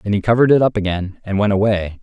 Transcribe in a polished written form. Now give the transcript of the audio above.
Then he covered it up again and went away,